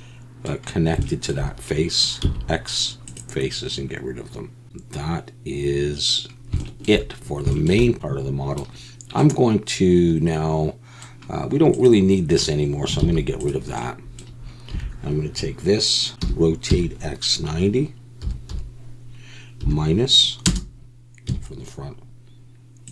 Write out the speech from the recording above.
connected to that face, X faces, and get rid of them. That is it for the main part of the model. I'm going to now, we don't really need this anymore, so I'm going to get rid of that. I'm going to take this, rotate X90, minus for the front,